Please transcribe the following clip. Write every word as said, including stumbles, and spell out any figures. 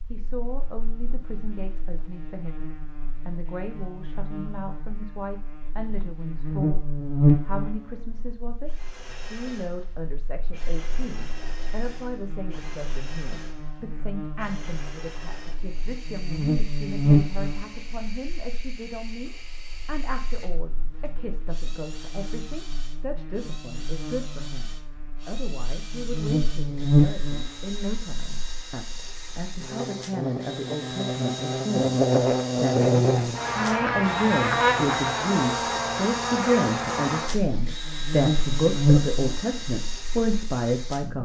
He saw only the prison gates opening for him, and the grey walls shutting him out from his wife and little ones for how many Christmases was it? See note under section eighteen and apply the same discretion here. But Saint Anthony would have had to kiss this young woman if she had made her attack upon him as she did on me. And after all, a kiss doesn't go for everything. Such discipline is good for him. Otherwise he would lose his inheritance in no time. After all the canon of the Old Testament includes that I and will is the Jews first began to understand that the books of the Old Testament were inspired by God.